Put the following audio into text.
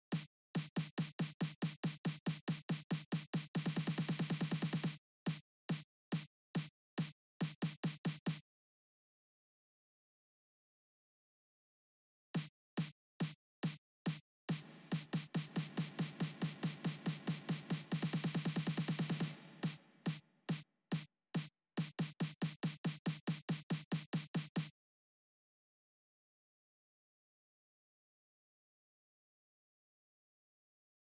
(no speech)